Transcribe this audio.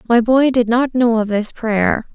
My boy did not know of this prayer.